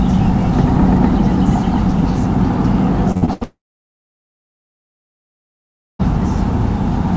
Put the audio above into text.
(no speech)